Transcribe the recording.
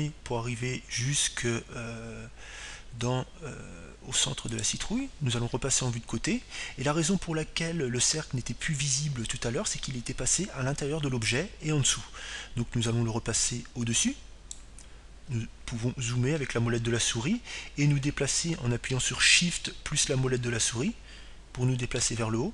pour arriver jusque au centre de la citrouille. Nous allons repasser en vue de côté, et la raison pour laquelle le cercle n'était plus visible tout à l'heure, c'est qu'il était passé à l'intérieur de l'objet et en dessous. Donc nous allons le repasser au-dessus. Nous pouvons zoomer avec la molette de la souris et nous déplacer en appuyant sur Shift plus la molette de la souris pour nous déplacer vers le haut.